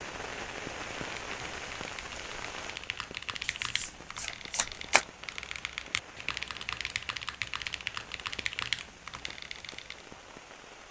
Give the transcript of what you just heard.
(no speech)